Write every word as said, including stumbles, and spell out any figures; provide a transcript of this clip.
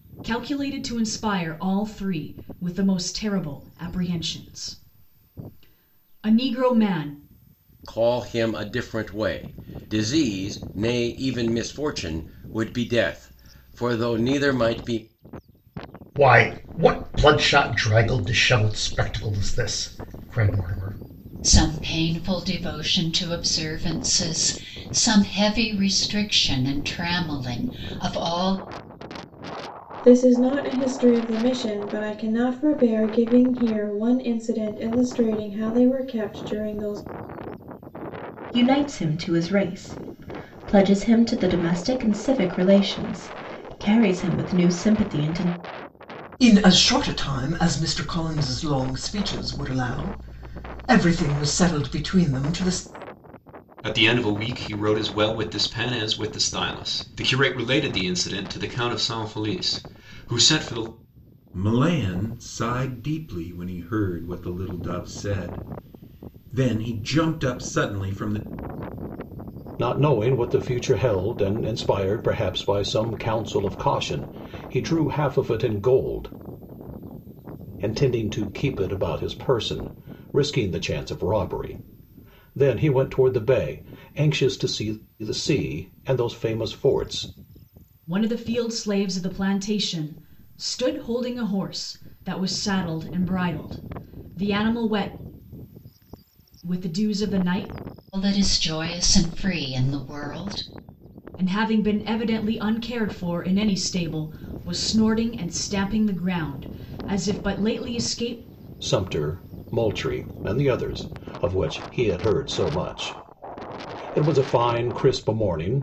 calculated to inspire all three with the most terrible apprehensions. A Negro man. Call him a different way. Disease, nay, even misfortune, would be death, for though neither might be... Why, what bloodshot, draggled, disheveled spectacle is this? cried Mortimer. Some painful devotion to observances, some heavy restriction and trammeling of all... This is not a history of the mission, but I cannot forbear giving here one incident illustrating how they were kept during those... Unites him to his race, pledges him to the domestic and civic relations, carries him with new sympathy into... In as short a time as Mister Collins's long speeches would allow, everything was settled between them to the... At the end of a week he wrote as well with this pen as with the stylus. The curate related the incident to the Count of Saint Felice, who sent for the... Milan sighed deeply when he heard what the little dove said. Then he jumped up suddenly from the... Not knowing what the future held, and inspired perhaps by some counsel of caution, he drew half of it in gold, intending to keep it about his person, risking the chance of robbery. Then he went toward the bay, anxious to see the sea and those famous forts. One of the field slaves of the plantation stood holding a horse that was saddled and bridled, the animal wet with the dews of the night, all that is joyous and free in the world, and having been evidently uncared for in any stable, was snorting and stamping the ground, as if but lately escaped... Sumter, Moultrie, and the others, of which he had heard so much. It was a fine, crisp morning,